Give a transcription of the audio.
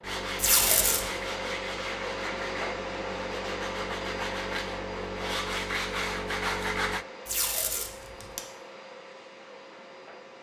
(no speech)